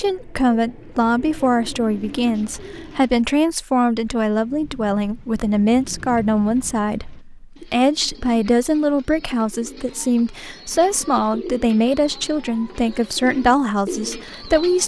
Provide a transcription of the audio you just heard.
ancient convent, long before our story begins, had been transformed into a lovely dwelling with an immense garden on one side, edged by a dozen little brick houses that seemed so small that they made us children think of certain doll houses that we used